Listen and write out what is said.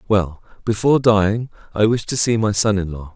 Well, before dying, I wish to see my son-in-law.